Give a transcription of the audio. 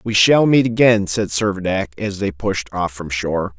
"We shall meet again," said Servadac as they pushed off from shore.